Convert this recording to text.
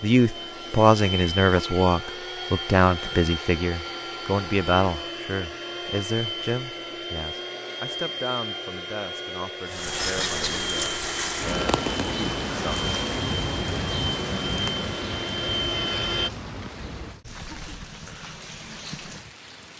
The youth, pausing in his nervous walk, looked down at the busy figure. Going to be a battle, sure. Is there, Jim? He asked. I stepped down from the desk and offered him a chair by the window. Said, something.